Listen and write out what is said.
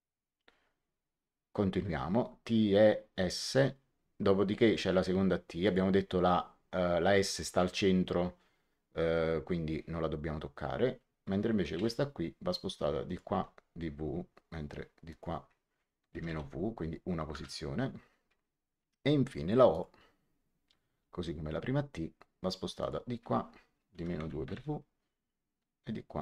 Continuiamo, T, E, S, dopodiché c'è la seconda T, abbiamo detto la S sta al centro, quindi non la dobbiamo toccare, mentre invece questa qui va spostata di qua di V, mentre di qua di meno V, quindi una posizione, e infine la O, così come la prima T, va spostata di qua di meno 2 per V, e di qua